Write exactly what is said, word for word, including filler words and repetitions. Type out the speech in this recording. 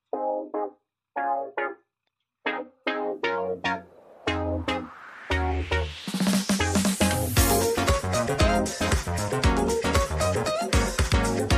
(no speech)